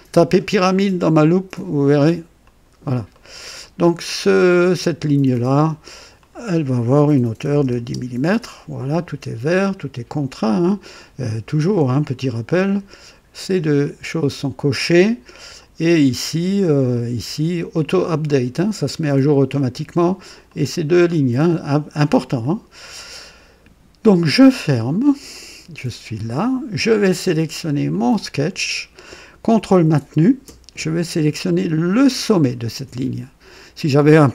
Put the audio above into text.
Tapez pyramide dans ma loupe, vous verrez. Voilà. Donc cette ligne-là, elle va avoir une hauteur de 10 mm. Voilà, tout est vert, tout est contraint. Hein. Toujours, hein, petit rappel, ces deux choses sont cochées. Et ici, auto-update, hein, ça se met à jour automatiquement. Et ces deux lignes, hein, important. Hein. Donc je ferme, je suis là, je vais sélectionner mon sketch, contrôle maintenu, je vais sélectionner le sommet de cette ligne. Si j'avais un